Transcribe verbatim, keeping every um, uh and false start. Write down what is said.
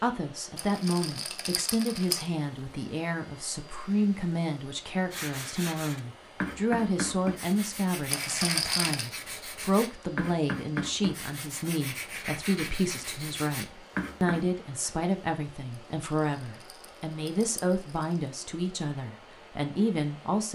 Athos, at that moment, extended his hand with the air of supreme command which characterized him alone, drew out his sword and the scabbard at the same time, broke the blade in the sheath on his knee, and threw the pieces to his right, united in spite of everything and forever. And may this oath bind us to each other, and even also